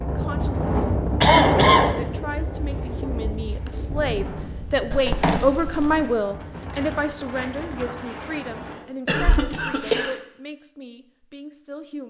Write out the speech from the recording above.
consciousness that tries to make the human me a slave that waits to overcome my will, and if I surrender gives me freedom, an incredible freedom that makes me, being still human,